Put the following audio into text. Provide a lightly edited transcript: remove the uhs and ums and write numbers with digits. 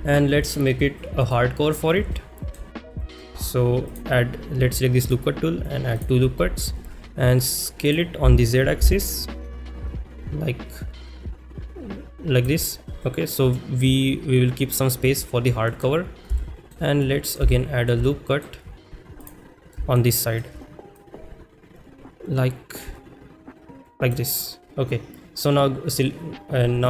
and let's make it a hardcore for it. So let's take this loop cut tool and add 2 loop cuts and scale it on the Z axis like this. Okay, so we will keep some space for the hard cover, and let's again add a loop cut on this side like this. Okay, so now